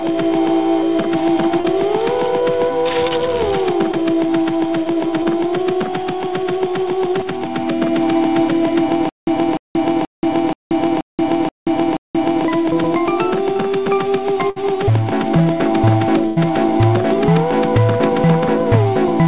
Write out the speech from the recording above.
(no speech)